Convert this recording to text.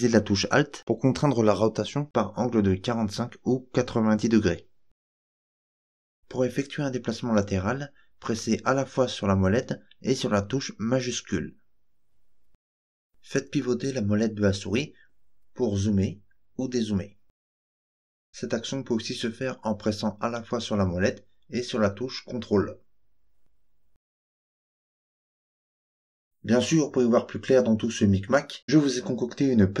la touche Alt pour contraindre la rotation par angle de 45 ou 90 degrés. Pour effectuer un déplacement latéral, pressez à la fois sur la molette et sur la touche majuscule. Faites pivoter la molette de la souris pour zoomer ou dézoomer. Cette action peut aussi se faire en pressant à la fois sur la molette et sur la touche CTRL. Bien sûr, pour y voir plus clair dans tout ce micmac, je vous ai concocté une petite